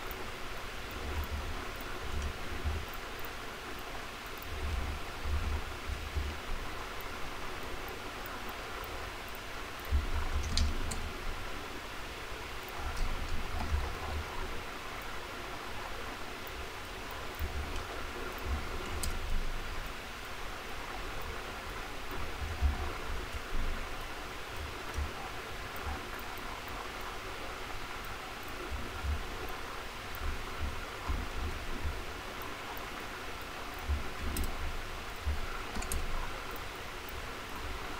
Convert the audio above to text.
(no speech)